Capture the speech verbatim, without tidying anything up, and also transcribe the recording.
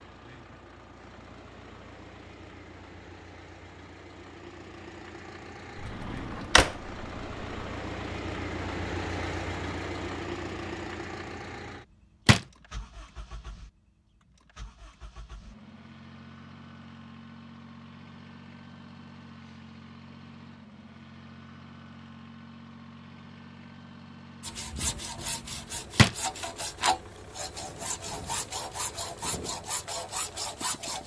(no speech)